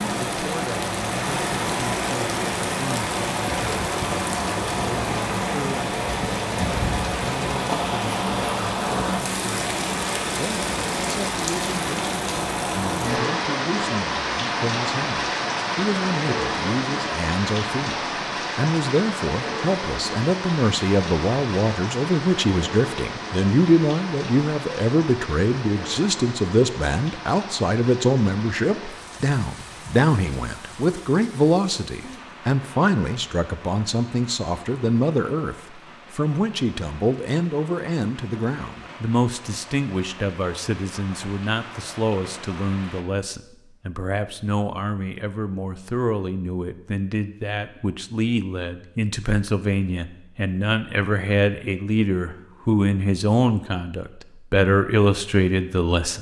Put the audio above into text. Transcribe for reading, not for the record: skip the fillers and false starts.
He was unable to use his hands or feet, and was therefore helpless and at the mercy of the wild waters over which he was drifting. Then you deny that you have ever betrayed the existence of this band outside of its own membership? Down he went, with great velocity, and finally struck upon something softer than Mother Earth, from which he tumbled end over end to the ground. The most distinguished of our citizens were not the slowest to learn the lesson, and perhaps no army ever more thoroughly knew it than did that which Lee led into Pennsylvania, and none ever had a leader who in his own conduct better illustrated the lesson.